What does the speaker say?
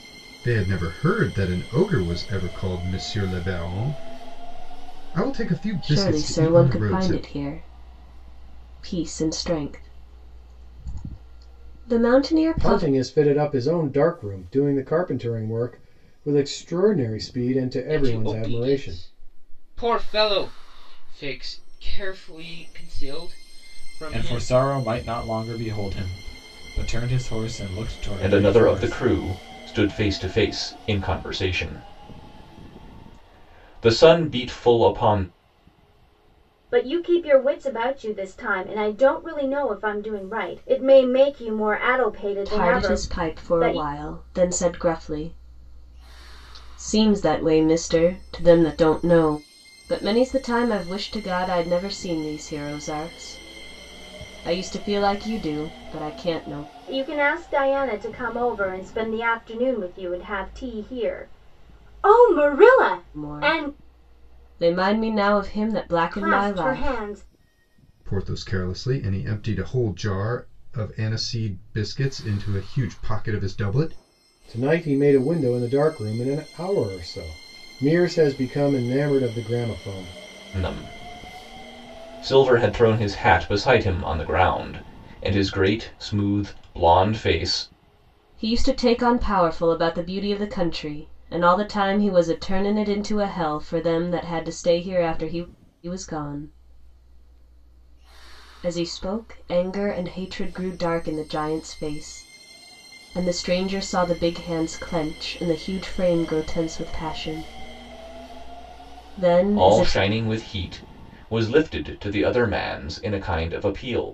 They had never heard that an ogre was ever called Monsieur le Baron. I will take a few biscuits to eat on the road. Surely, sir, one could find it here. Peace and strength. The mountaineer Ponting has fitted up his own dark room, doing the carpentering work with extraordinary speed and to everyone's admiration. Poor fellow! Fix carefully concealed from him. And for sorrow might not longer behold him, but turned his horse and looked toward And another of the crew stood face to face in conversation. The sun beat full upon... But you keep your wits about you this time, and I don't really know if I'm doing right. It may make you more addlepated than ever. Tied his pipe for a while, then said gruffly, Seems that way, mister, to them that don't know. But many's the time I've wished to God I'd never seen these heroes' arcs. I used to feel like you do, but I can't know. You can ask Diana to come over and spend the afternoon with you and have tea here. Oh, Marilla! More. And... They mind me now of him that blackened my life. Her hands. Porthos carelessly, and he emptied a whole jar of aniseed biscuits into a huge pocket of his doublet. Tonight he made a window in the dark room in an hour or so. Mears has become enamored of the gramophone. Silver had thrown his hat beside him on the ground, and his great, smooth, blonde face... He used to take on powerful about the beauty of the country, and all the time he was a-turnin' it into a hell for them that had to stay here after he was gone. As he spoke, anger and hatred grew dark in the giant's face, and the stranger saw the big hands clench and the huge frame grow tense with passion. Then, all shining with heat, was lifted to the other man's in a kind of appeal.